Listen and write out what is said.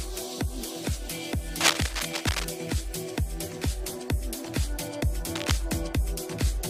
(no speech)